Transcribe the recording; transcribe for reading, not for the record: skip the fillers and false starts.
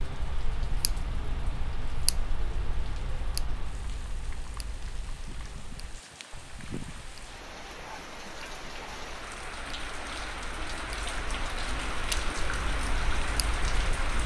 (no speech)